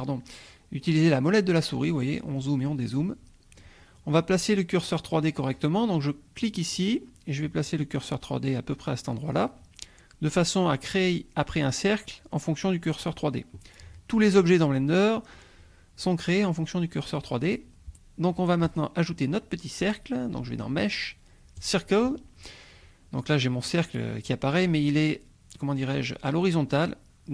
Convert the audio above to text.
utiliser la molette de la souris. Vous voyez, on zoome et on dézoome. On va placer le curseur 3D correctement. Donc je clique ici et je vais placer le curseur 3D à peu près à cet endroit-là, de façon à créer après un cercle en fonction du curseur 3D. Tous les objets dans Blender sont créés en fonction du curseur 3D. Donc on va maintenant ajouter notre petit cercle. Donc je vais dans Mesh, Circle. Donc là j'ai mon cercle qui apparaît, mais il est, comment dirais-je, à l'horizontale.